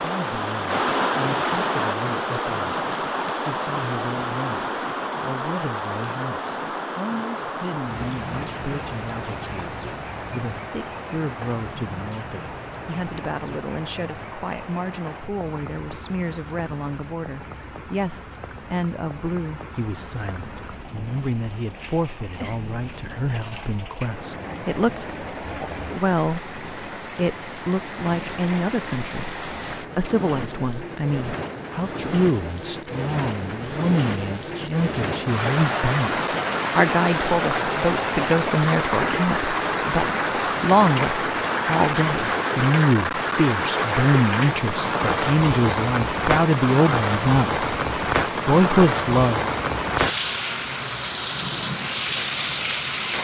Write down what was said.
I believe he reflected a little uplift. He saw his old home, a withered gray house, almost hidden among white birch and apple trees, with a thick fir grove to the north of it. He hunted about a little and showed us a quiet marginal pool where there were smears of red along the border. Yes, and of blue. He was silent, remembering that he had forfeited all right to her help in the quest. It looked like any other country. A civilized one, I mean. How true and strong and womanly and gentle she had always been. Our guide told us that boats could go from there to our camp, but all day. The new, fierce, burning interests that came into his life crowded the old ones out. Boyhood's love,